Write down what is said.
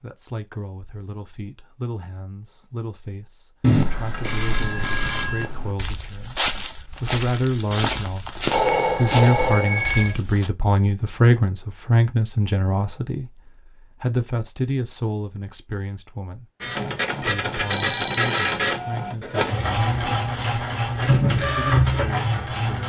That slight girl with her little feet, little hands, little face, attractive little lady with great coils of hair, with a rather large mouth, whose mere parting seemed to breathe upon you the fragrance of frankness and generosity, had the fastidious soul of an experienced woman.